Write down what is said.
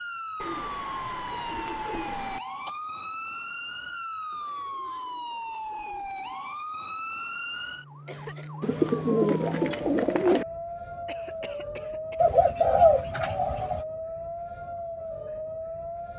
(no speech)